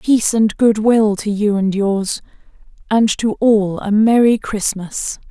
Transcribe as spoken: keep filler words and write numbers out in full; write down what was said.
Peace and goodwill to you and yours, and to all a Merry Christmas.